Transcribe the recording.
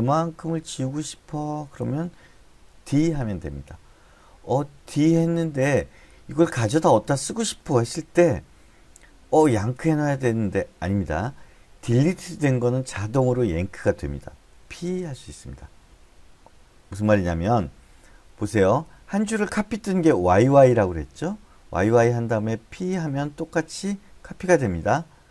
그만큼을 지우고 싶어. 그러면 D 하면 됩니다. D 했는데 이걸 가져다 어디다 쓰고 싶어 했을 때 양크 해놔야 되는데 아닙니다. 딜리트 된 거는 자동으로 양크가 됩니다. P 할 수 있습니다. 무슨 말이냐면 보세요. 한 줄을 카피 뜬 게 YY라고 그랬죠. YY 한 다음에 P 하면 똑같이 카피가 됩니다.